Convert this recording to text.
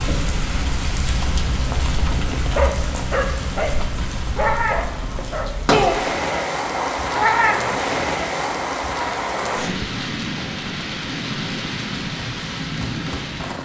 (no speech)